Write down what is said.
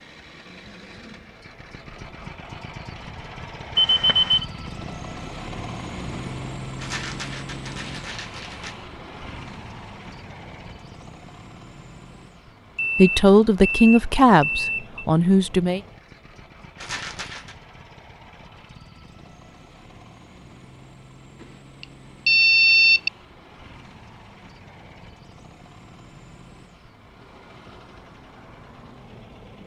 They told of the king of cabs, on whose domain